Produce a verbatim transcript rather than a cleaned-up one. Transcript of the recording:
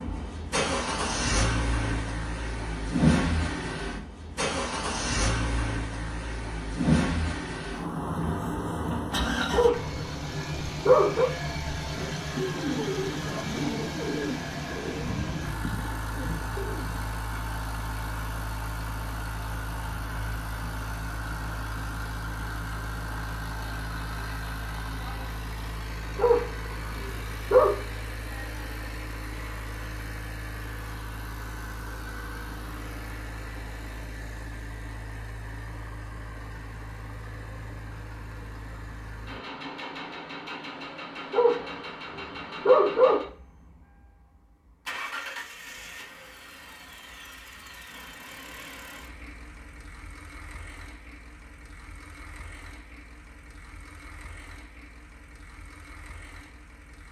(no speech)